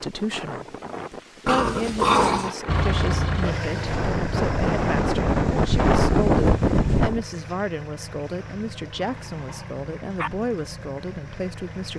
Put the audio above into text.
constitutional. But in her suspicious method to upset the headmaster, she was scolded, and Mrs. Varden was scolded, and Mr. Jackson was scolded, and the boy was scolded and placed with Mr.